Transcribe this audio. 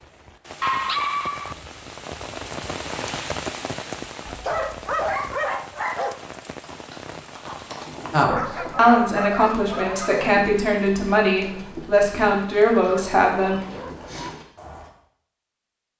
Talents and accomplishments that can't be turned into money, lest Count Dirvos have them.